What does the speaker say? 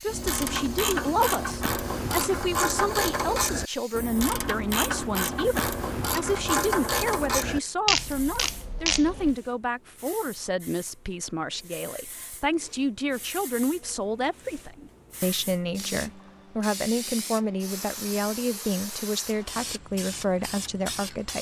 Just as if she didn't love us. As if we were somebody else's children and not very nice ones either. As if she didn't care whether she saw us or not. There's nothing to go back for, said Miss Peasemarsh gaily. Thanks to you dear children, we've sold everything. In nature, nor have any conformity with that reality of being to which they are tactically referred as to their archetype.